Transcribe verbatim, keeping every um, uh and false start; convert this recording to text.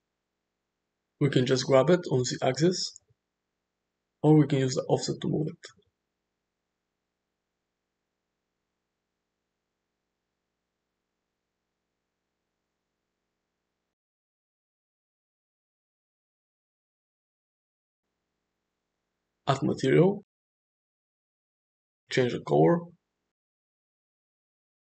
we can just grab it on the axis, or we can use the offset to move it. Add material, change the color,